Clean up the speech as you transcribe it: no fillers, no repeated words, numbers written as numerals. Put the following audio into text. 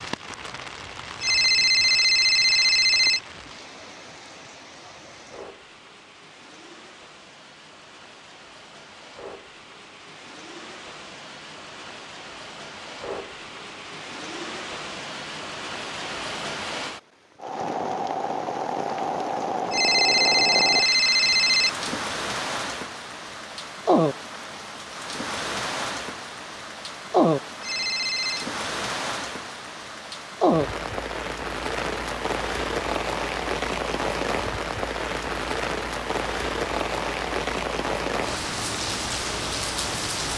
(no speech)